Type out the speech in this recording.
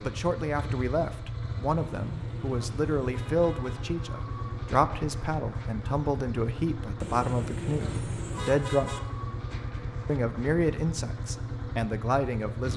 But shortly after we left, one of them, who was literally filled with chicha, dropped his paddle and tumbled into a heap at the bottom of the canoe, dead drunk. Of myriad insects and the gliding of lizards.